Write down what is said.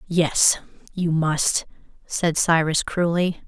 Yes, you must, said Cyrus cruelly.